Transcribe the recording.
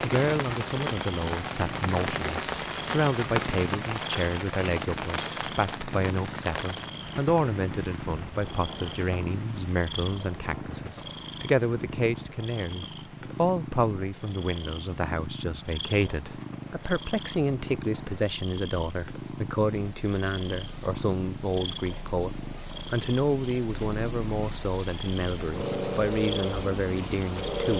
A girl on the summit of the load sat motionless, surrounded by tables and chairs with their legs upwards, backed by an oak settle, and ornamented in front by pots of geraniums, myrtles, and cactuses, together with a caged canary, all probably from the windows of the house just vacated. A perplexing and ticklish possession is a daughter, according to Menander or some old Greek poet, and to nobody was one ever more so than to Melbury, by reason of her very dearness to